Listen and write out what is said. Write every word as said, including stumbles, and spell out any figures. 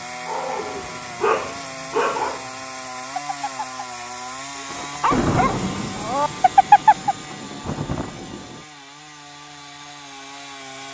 (no speech)